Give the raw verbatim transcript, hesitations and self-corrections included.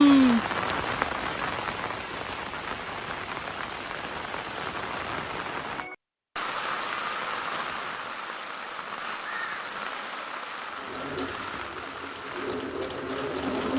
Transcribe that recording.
(no speech)